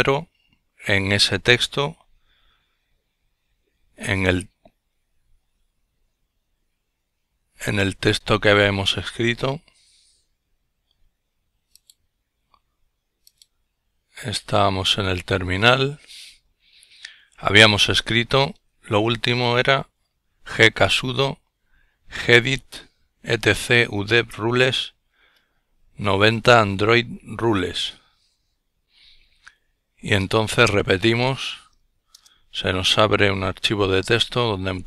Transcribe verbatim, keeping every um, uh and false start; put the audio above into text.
Pero en ese texto, en el, en el texto que habíamos escrito, estábamos en el terminal, habíamos escrito, lo último era gksudo gedit etc udeb rules noventa android rules. Y entonces repetimos, se nos abre un archivo de texto donde